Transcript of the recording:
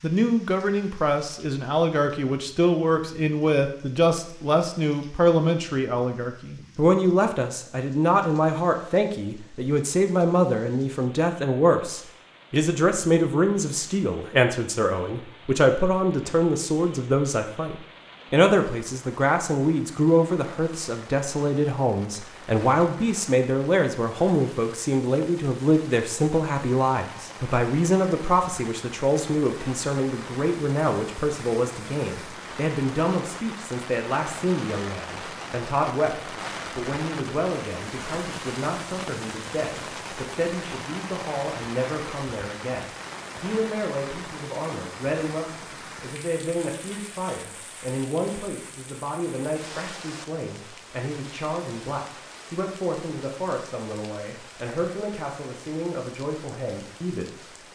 The new governing press is an oligarchy which still works in with the just less new parliamentary oligarchy. For when you left us, I did not in my heart thank ye that you had saved my mother and me from death and worse. It is a dress made of rings of steel, answered Sir Owen, which I put on to turn the swords of those I fight. In other places the grass and weeds grew over the hearths of desolated homes, and wild beasts made their lairs where homely folk seemed lately to have lived their simple happy lives. But by reason of the prophecy which the trolls knew of concerning the great renown which Percival was to gain, they had been dumb of speech since they had last seen the young man, and Tod wept. But when he was well again, the Countess would not suffer him to stay, but said he should leave the hall and never come there again. Here and there lay pieces of armor, red and rusty, as if they had been in a fierce fire, and in one place was the body of a knight freshly slain, and he was charred and black. He went forth into the forest some little way, and heard from the castle the singing of a joyful hymn, even.